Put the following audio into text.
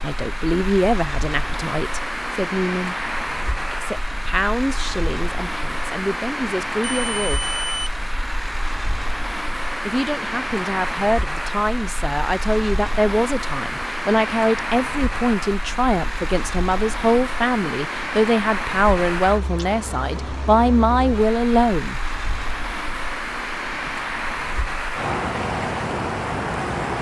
I don't believe he ever had an appetite, said Newman. Except pounds, shillings and pence, and with them he's as greedy as a wolf. If you don't happen to have heard of the time, sir, I tell you that there was a time when I carried every point in triumph against her mother's whole family, though they had power and wealth on their side, by my will alone.